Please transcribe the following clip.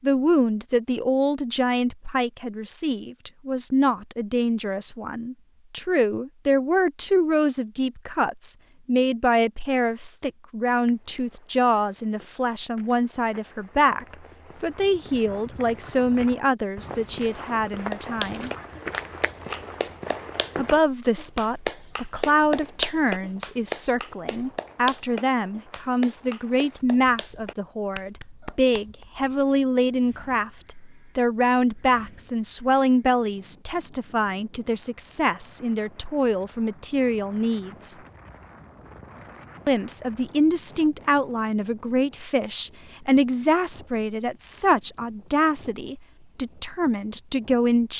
The wound that the old giant pike had received was not a dangerous one. True, there were 2 rows of deep cuts, made by a pair of thick, round-toothed jaws in the flesh on one side of her back, but they healed like so many others that she had had in her time. Above this spot, a cloud of terns is circling. After them comes the great mass of the horde, big, heavily laden craft, their round backs and swelling bellies testifying to their success in their toil for material needs. A glimpse of the indistinct outline of a great fish, and exasperated at such audacity, determined to go in